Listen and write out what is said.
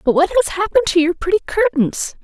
But what has happened to your pretty curtains?